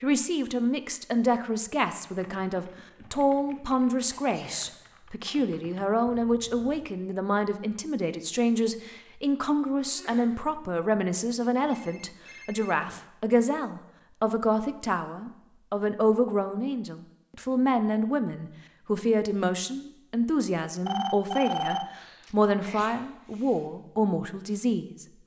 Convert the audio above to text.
He received her mixed and decorous guests with a kind of tall, ponderous grace, peculiarly her own, and which awakened in the mind of intimidated strangers incongruous and improper reminiscences of an elephant, a giraffe, a gazelle, of a Gothic tower, of an overgrown angel. For men and women who feared emotion, enthusiasm, or failure more than fire, war, or mortal disease.